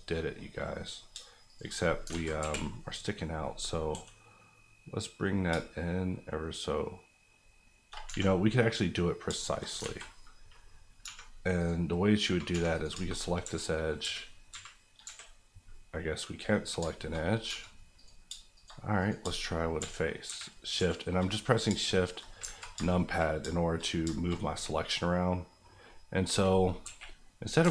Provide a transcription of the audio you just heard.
did it, you guys. Except we are sticking out, so let's bring that in ever so. You know, we could actually do it precisely. And the way that you would do that is we could select this edge. I guess we can't select an edge. All right, let's try with a face. Shift, and I'm just pressing Shift numpad in order to move my selection around. And so instead of